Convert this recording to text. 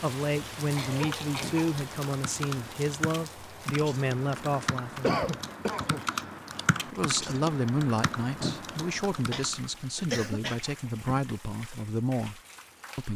Of late, when Dimitri too had come on the scene with his love, the old man left off laughing. It was a lovely moonlight night, and we shortened the distance considerably by taking the bridle path over the moor.